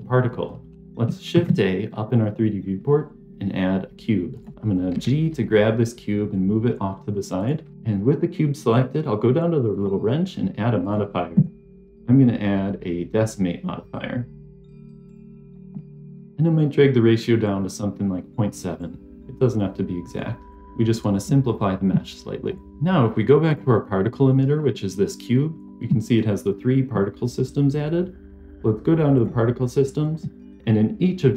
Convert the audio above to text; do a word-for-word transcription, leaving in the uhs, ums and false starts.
particle. Let's Shift A up in our three D viewport and add a cube. I'm gonna G to grab this cube and move it off to the side. And with the cube selected, I'll go down to the little wrench and add a modifier. I'm gonna add a decimate modifier. And I might drag the ratio down to something like zero point seven. It doesn't have to be exact. We just want to simplify the mesh slightly. Now, if we go back to our particle emitter, which is this cube, we can see it has the three particle systems added. Let's go down to the particle systems, and in each of